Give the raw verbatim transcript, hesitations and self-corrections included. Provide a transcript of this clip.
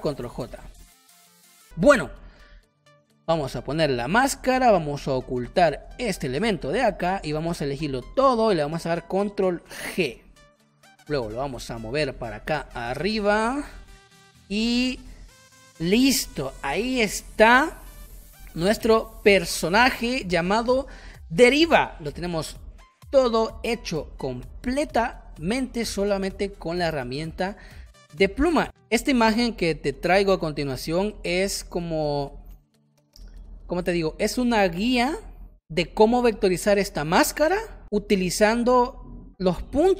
control J. Bueno, vamos a poner la máscara, vamos a ocultar este elemento de acá y vamos a elegirlo todo y le vamos a dar control G. Luego lo vamos a mover para acá arriba y listo, ahí está nuestro personaje llamado Deriva. Lo tenemos todo hecho completamente solamente con la herramienta de pluma. Esta imagen que te traigo a continuación es como, como te digo, es una guía de cómo vectorizar esta máscara utilizando los puntos